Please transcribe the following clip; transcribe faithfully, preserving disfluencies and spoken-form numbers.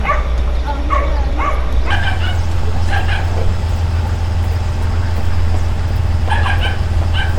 (no speech)